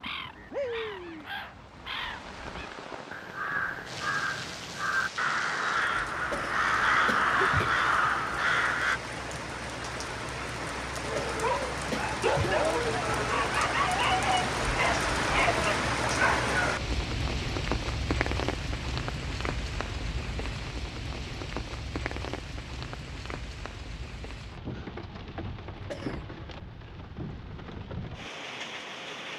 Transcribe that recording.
(no speech)